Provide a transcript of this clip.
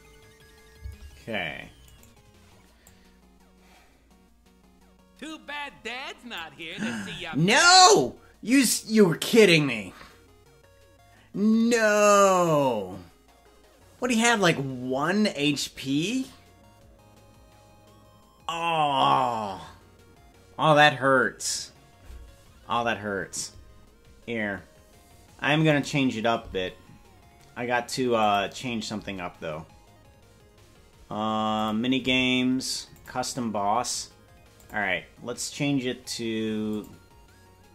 Okay. Too bad Dad's not here to see you. No! You were kidding me. No. What do you have, like 1 HP? Oh. Oh, that hurts. Oh, that hurts. Here. I'm gonna change it up a bit. I got to change something up though. Mini games, custom boss. Alright, let's change it to